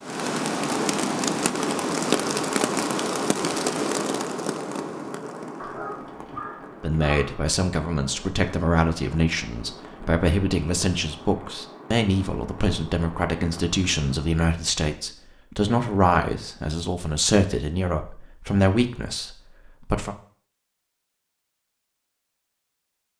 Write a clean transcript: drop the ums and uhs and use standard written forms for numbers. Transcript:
Been made by some governments to protect the morality of nations by prohibiting licentious books. The main evil of the present democratic institutions of the United States does not arise, as is often asserted in Europe, from their weakness, but from